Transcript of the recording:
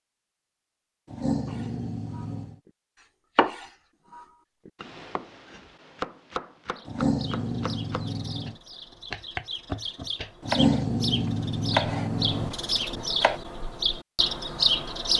(no speech)